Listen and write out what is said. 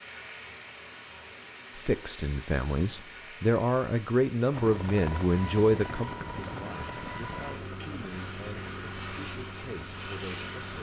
Fixed in families, there are a great number of men who enjoy the comforts of life without feeling an exclusive taste for those comforts.